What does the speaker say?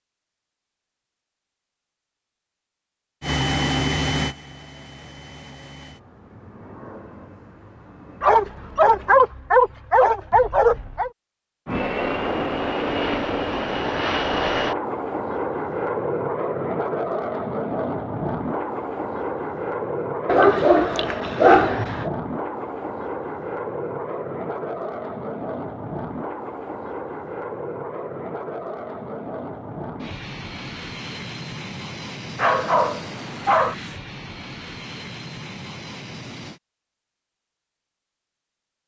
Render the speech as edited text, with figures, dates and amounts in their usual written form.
(no speech)